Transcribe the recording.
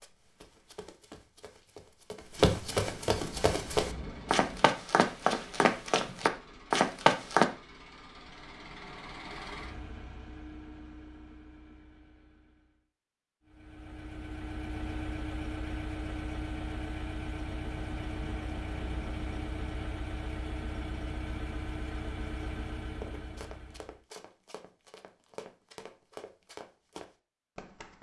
(no speech)